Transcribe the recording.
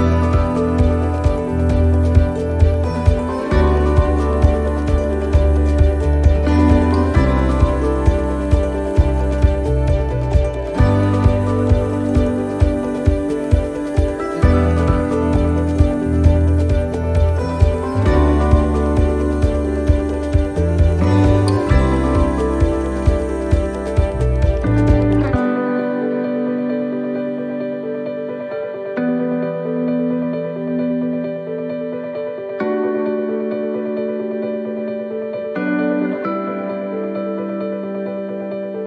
(no speech)